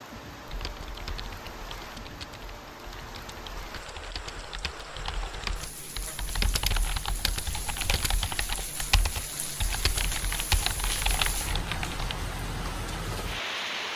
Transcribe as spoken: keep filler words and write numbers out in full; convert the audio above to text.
(no speech)